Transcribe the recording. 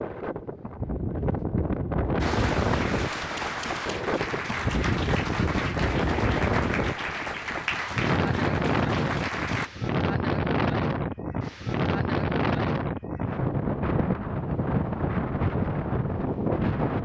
(no speech)